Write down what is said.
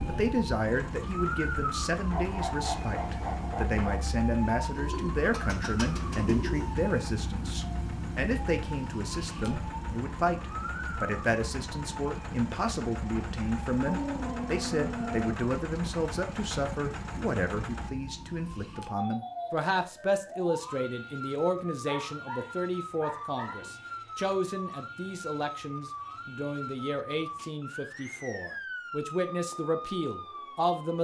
but they desired that he would give them 7 days' respite, that they might send ambassadors to their countrymen and entreat their assistance. And if they came to assist them, they would fight. But if that assistance were impossible to be obtained from them, they said they would deliver themselves up to suffer whatever he pleased to inflict upon them. Perhaps best illustrated in the organization of the 34th Congress, chosen at these elections during the year 1854, which witnessed the repeal of the